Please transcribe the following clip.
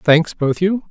Thanks, both you.